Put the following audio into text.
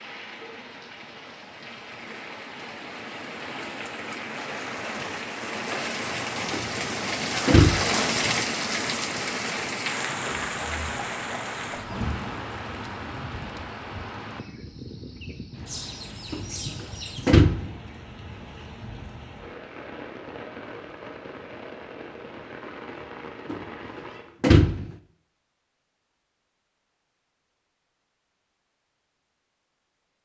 (no speech)